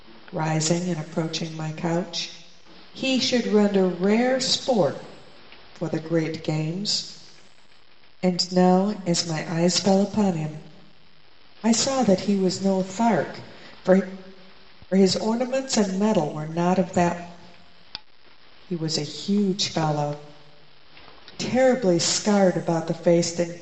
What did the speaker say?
rising and approaching my couch. "He should render rare sport for the great games." And now, as my eyes fell upon him, I saw that he was no Thark, for his ornaments and metal were not of that. He was a huge fellow, terribly scarred about the face, and